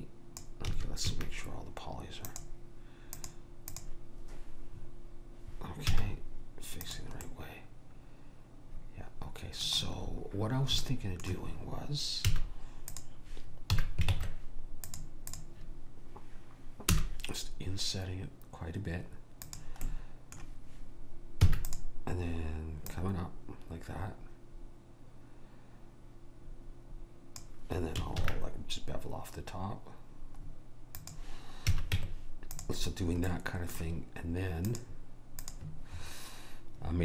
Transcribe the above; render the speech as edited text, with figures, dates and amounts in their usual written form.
Okay, let's make sure all the polys are okay, facing the right way. Yeah, okay, so what I was thinking of doing was just insetting it quite a bit and then coming up like that, and then I'll like just bevel off the top. So doing that kind of thing, and then